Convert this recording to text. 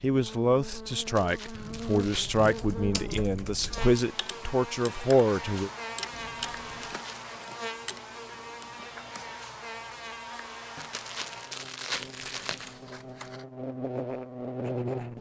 He was loath to strike, for to strike would mean to end this exquisite torture of horror to which